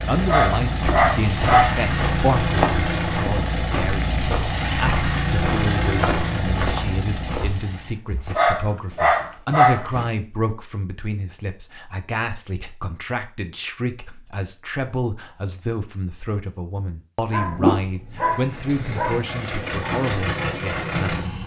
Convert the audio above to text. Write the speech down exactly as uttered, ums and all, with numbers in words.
Under the lights, the entire set sparkled with clarity, apt to feel those uninitiated into the secrets of photography. Another cry broke from between his lips, a ghastly, contracted shriek, as treble as though from the throat of a woman. Body writhed, went through contortions which were horrible yet pleasant.